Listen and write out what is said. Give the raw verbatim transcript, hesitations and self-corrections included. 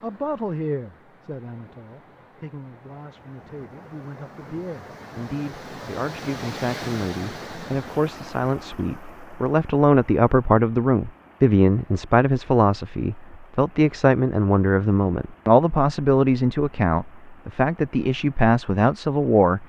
"A bottle here," said Anatole. Taking a glass from the table, he went up to Pierre. Indeed, the Archduke and Saxon lady, and of course the silent suite, were left alone at the upper part of the room. Vivien, in spite of his philosophy, felt the excitement and wonder of the moment. All the possibilities into account, the fact that the issue passed without civil war